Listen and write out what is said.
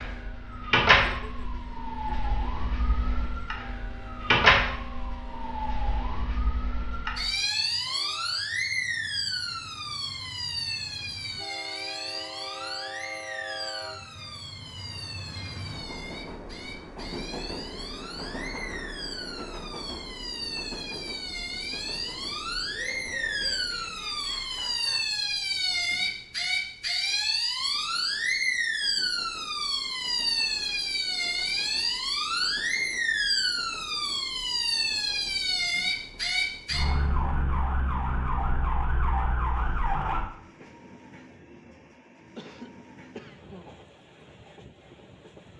(no speech)